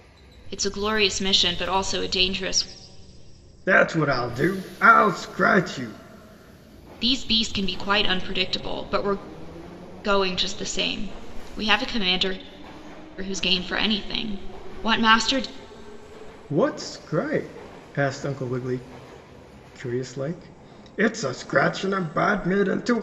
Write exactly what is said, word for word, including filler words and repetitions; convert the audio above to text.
It's a glorious mission, but also a dangerous one. That's what I'll do. I'll scratch you. These beasts can be quite unpredictable, but we're going just the same. We have a commander who's game for anything. What, Master? What's Scrite? Asked Uncle Wiggily, curious like. It's a scratch and a bat made into